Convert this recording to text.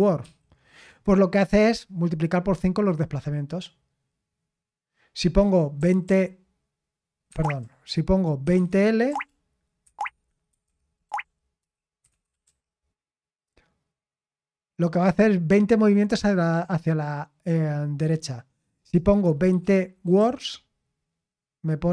Word. Pues lo que hace es multiplicar por 5 los desplazamientos. Si pongo 20L, lo que va a hacer es 20 movimientos hacia la derecha. Si pongo 20 words, me pone